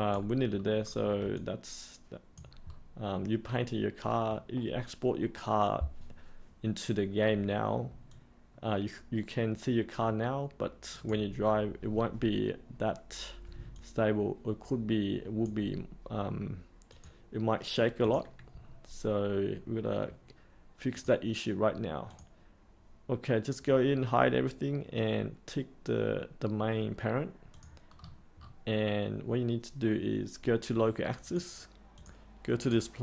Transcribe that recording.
we needed there. So that's you painted your car, you export your car into the game now. You can see your car now, but when you drive, it won't be that stable. It could be, it will be, it might shake a lot. So we're gonna fix that issue right now. Okay, just go in, hide everything, and tick the main parent. And what you need to do is go to local access, go to this